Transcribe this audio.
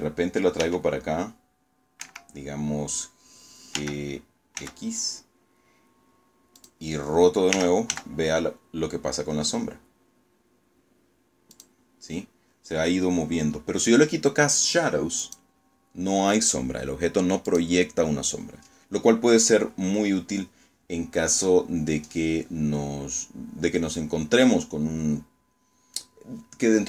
De repente lo traigo para acá, digamos GX, y roto de nuevo, vea lo que pasa con la sombra. ¿Sí? Se ha ido moviendo. Pero si yo le quito Cast Shadows, no hay sombra. El objeto no proyecta una sombra. Lo cual puede ser muy útil en caso de que nos encontremos con que dentro